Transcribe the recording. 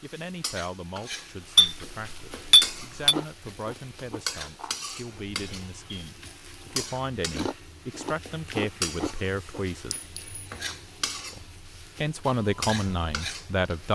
If in any fowl the molt should seem protracted, examine it for broken feather stumps still beaded in the skin. If you find any, extract them carefully with a pair of tweezers. Hence one of their common names, that of